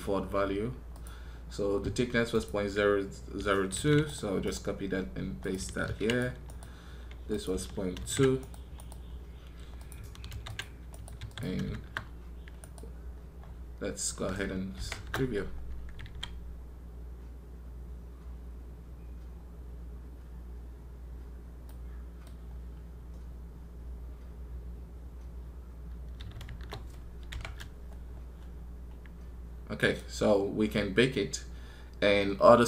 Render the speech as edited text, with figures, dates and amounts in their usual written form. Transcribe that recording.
default value. So the thickness was 0.002, so I'll just copy that and paste that here. This was 0.2 and let's go ahead and preview. Okay, so we can bake it, and other